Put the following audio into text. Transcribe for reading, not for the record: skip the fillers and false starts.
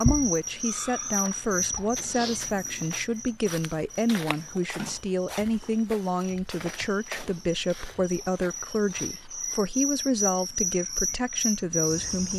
among which he set down first what satisfaction should be given by anyone who should steal anything belonging to the church, the bishop, or the other clergy, for he was resolved to give protection to those whom he